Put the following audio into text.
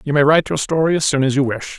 You may write your story as soon as you wish.